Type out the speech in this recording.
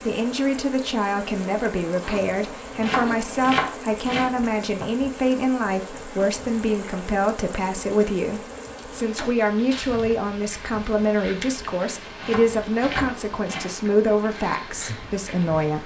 The injury to the child can never be repaired, and for myself, I cannot imagine any fate in life worse than being compelled to pass it with you. Since we are mutually on this complimentary discourse, it is of no consequence to smooth over facts. This annoyance.